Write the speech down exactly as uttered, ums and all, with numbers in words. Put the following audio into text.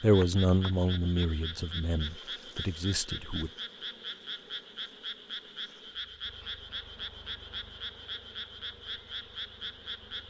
There was none among the myriads of men that existed who would